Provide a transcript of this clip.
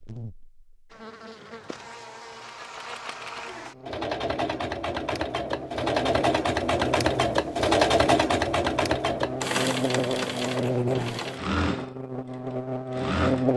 (no speech)